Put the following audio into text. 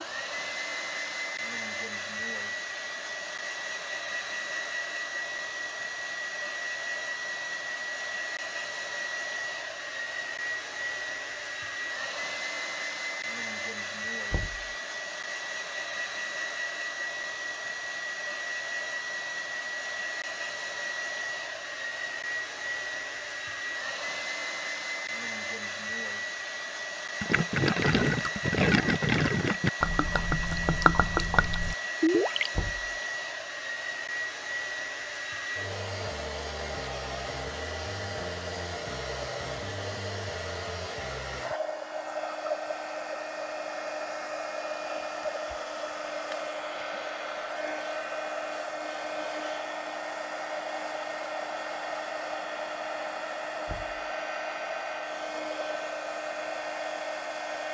I don't want to get into noise. I don't want to get into noise. I don't want to get into noise.